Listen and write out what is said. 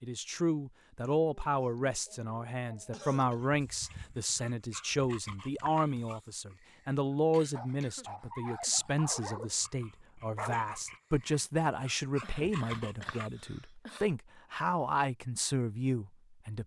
It is true that all power rests in our hands, that from our ranks the Senate is chosen, the army officered, and the laws administered, but the expenses of the state are vast. But just that I should repay my debt of gratitude. Think how I can serve you. And